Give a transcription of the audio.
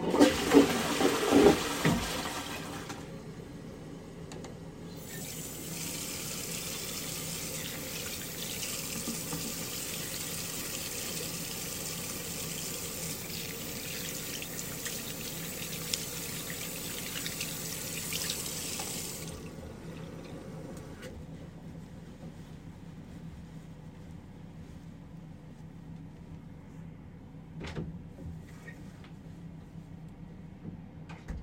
(no speech)